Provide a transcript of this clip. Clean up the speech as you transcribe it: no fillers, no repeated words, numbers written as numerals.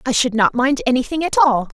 I should not mind anything at all.